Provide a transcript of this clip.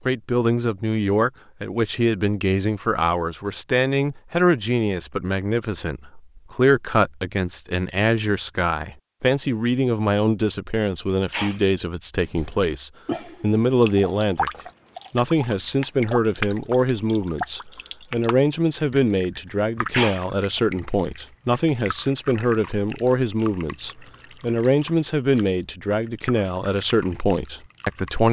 great buildings of New York, at which he had been gazing for hours, were standing heterogeneous but magnificent, clear-cut against an azure sky. Fancy reading of my own disappearance within a few days of its taking place, in the middle of the Atlantic. Nothing has since been heard of him or his movements, and arrangements have been made to drag the canal at a certain point. Nothing has since been heard of him or his movements, and arrangements have been made to drag the canal at a certain point. The